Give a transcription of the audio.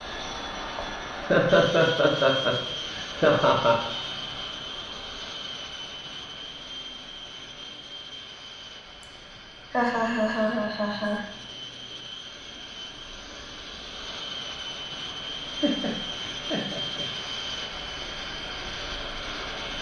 (no speech)